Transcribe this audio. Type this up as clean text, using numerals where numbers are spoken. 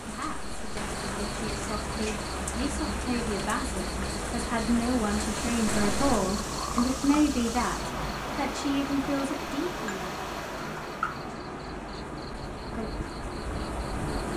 Perhaps Miss Octavia Bassett has had no one to train her at all, and it may be that she even feels it deeply.